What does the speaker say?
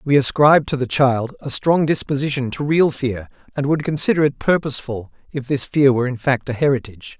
We ascribe to the child a strong disposition to real fear and would consider it purposeful if this fear were in fact a heritage.